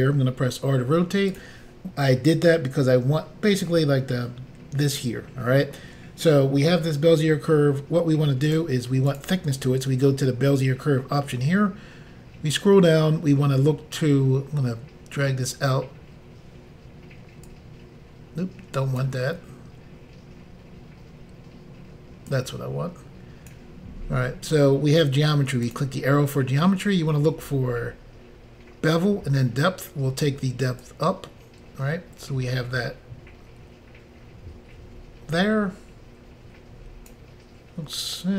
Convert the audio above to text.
I'm going to press R to rotate. I did that because I want basically like this here, all right? So we have this Bezier curve. What we want to do is we want thickness to it, so we go to the Bezier curve option here. We scroll down. We want to look to, I'm going to drag this out. Nope, don't want that. That's what I want. All right, so we have geometry. We click the arrow for geometry. You want to look for bevel and then depth. We'll take the depth up. All right, so we have that there. Oops.